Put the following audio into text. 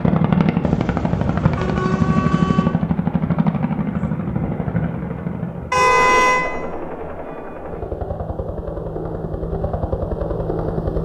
(no speech)